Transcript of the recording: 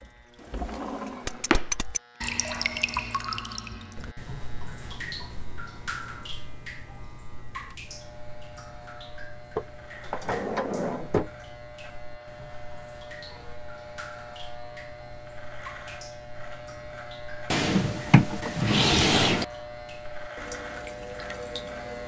(no speech)